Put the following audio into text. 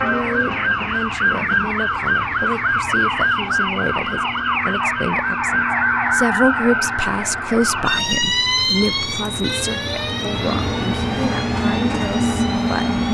Mary mentioned it and made no comment. Blake perceived that he was annoyed at his unexplained absence. Several groups passed close by him in their pleasant circuit. They were keeping that Pine Hill spot